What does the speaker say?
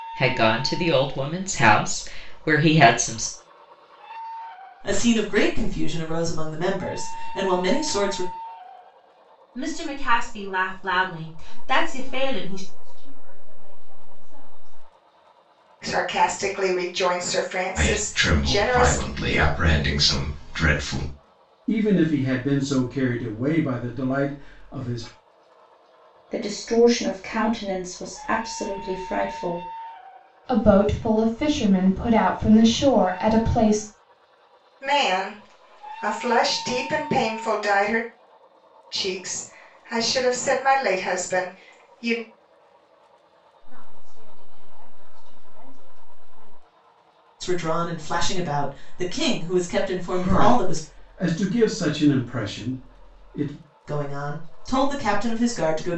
had gone to the old woman's house, where he had some... A scene of great confusion arose among the members, and while many swords were... Mr. McCaskey laughed loudly. That's your failing, he sarcastically rejoined Sir Francis. I trembled violently, apprehending some dreadful... Even if he had been so carried away by the delight of his... The distortion of countenance was absolutely frightful. A boat full of fishermen put out from the shore at a place... Man, a flush deep and painful dyed her cheeks. I should have said my late husband. You... were drawn and flashing about. The king, who was kept informed of all that was... As to give such an impression, it... going on, told the captain of his guard to go